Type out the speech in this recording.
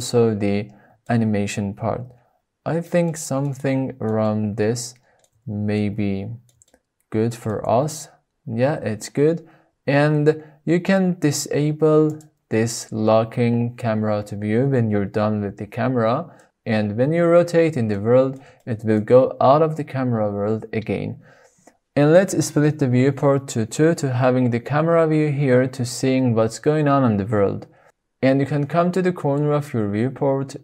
also the animation part. I think something around this may be good for us. Yeah, it's good. And you can disable this locking camera to view when you're done with the camera, and when you rotate in the world, it will go out of the camera world again. And let's split the viewport to 2, to having the camera view here to seeing what's going on in the world. And you can come to the corner of your viewport